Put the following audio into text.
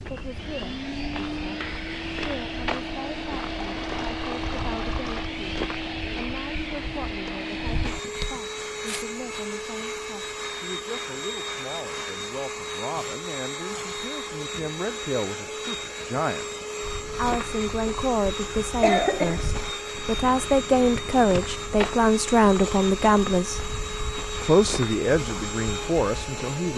It was here, he said. Here, on this very platform, I first about the day to you. And now you will want me here if I can success. We should live on the same spot. He was just a little smaller than the whelp of Robin, and in comparison with him, Redtail was a perfect giant. Alice and Glencore did the same at first, but as they gained courage, they glanced round upon the gamblers. Close to the edge of the Green Forest until he